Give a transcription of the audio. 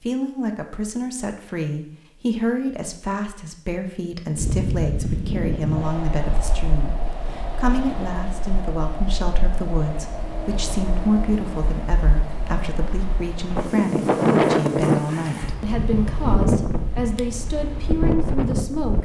Feeling like a prisoner set free, he hurried as fast as bare feet and stiff legs would carry him along the bed of the stream, coming at last into the welcome shelter of the woods, which seemed more beautiful than ever after the bleak region of granite in which he had been all night. It had been caused, as they stood peering through the smoke